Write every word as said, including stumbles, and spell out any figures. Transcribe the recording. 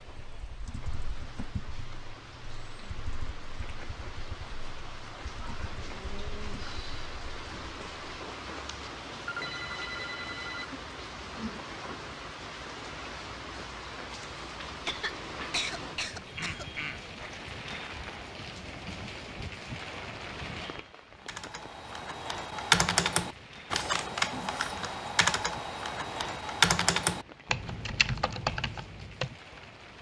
(no speech)